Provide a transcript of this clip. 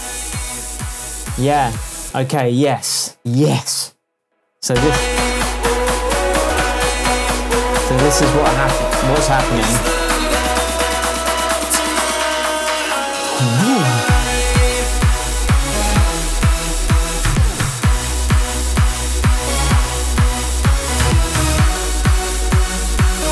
Yeah, okay, yes, yes. So this is what's happening. Ooh.